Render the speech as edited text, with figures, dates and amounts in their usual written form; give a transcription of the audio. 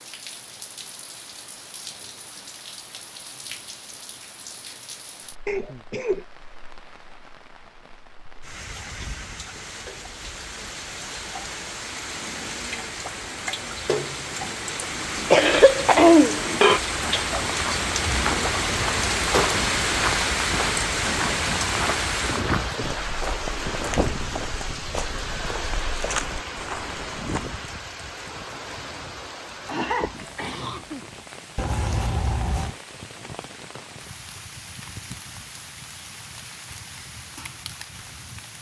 (no speech)